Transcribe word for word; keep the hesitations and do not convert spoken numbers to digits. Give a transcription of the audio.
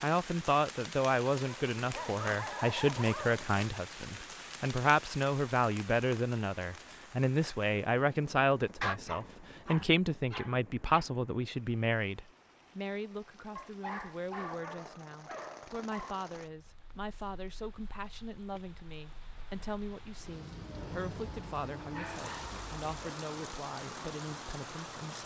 I often thought that though I wasn't good enough for her, I should make her a kind husband, and perhaps know her value better than another, and in this way I reconciled it to myself, and came to think it might be possible that we should be married." Mary, look across the room to where we were just now, to where my father is, my father, so compassionate and loving to me, and tell me what you see." Her afflicted father hung his head, and offered no reply, but in his penitence and